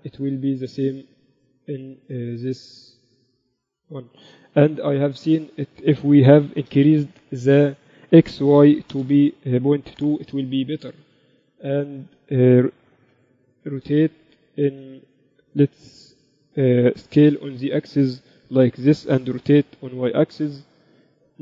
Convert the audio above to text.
it will be the same in this one. And I have seen it, if we have increased the xy to be 0.2, it will be better. And rotate in, let's scale on the axis like this and rotate on y axis.